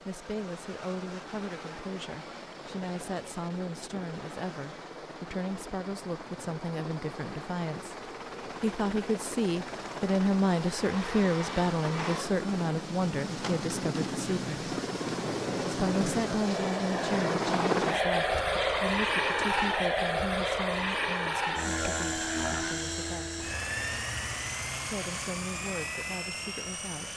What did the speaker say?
Miss Bayliss had already recovered her composure. She now sat somber and stern as ever, returning Spargo's look with something of indifferent defiance. He thought he could see that in her mind a certain fear was battling with a certain amount of wonder that he had discovered the secret. Spargo sat down again in the chair which he had at his left, and looked at the two people upon whom his silent announcement seemed to be acting as the best. He told them so many words that now the secret was out,